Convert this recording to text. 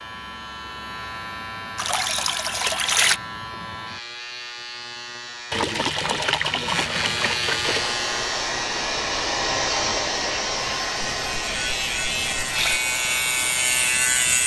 (no speech)